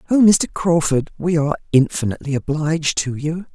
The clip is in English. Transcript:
Oh, Mr. Crawford, we are infinitely obliged to you.